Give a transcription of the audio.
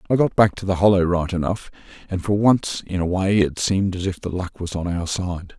I got back to the hollow right enough, and for once in a way it seemed as if the luck was on our side.